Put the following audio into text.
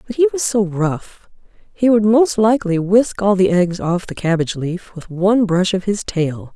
but he was so rough. He would most likely whisk all the eggs off the cabbage leaf with one brush of his tail.